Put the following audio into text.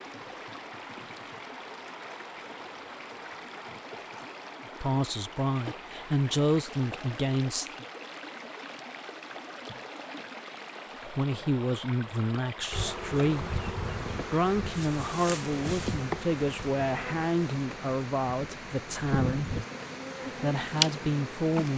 passers-by and jostling against when he was in the next street. Drunken and horrible-looking figures were hanging about the tavern that had been forming